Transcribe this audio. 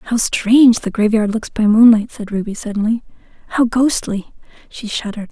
"How strange the graveyard looks by moonlight," said Ruby suddenly. "How ghostly!" She shuddered.